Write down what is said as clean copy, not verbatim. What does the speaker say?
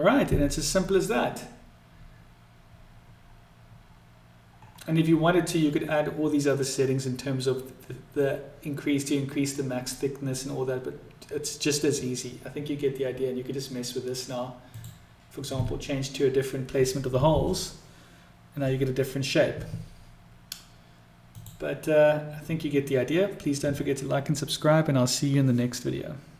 All right, and it's as simple as that. And if you wanted to, you could add all these other settings in terms of the increase the max thickness and all that, but it's just as easy. I think you get the idea, and you could just mess with this now. For example, change to a different placement of the holes, and now you get a different shape. But I think you get the idea. Please don't forget to like and subscribe, and I'll see you in the next video.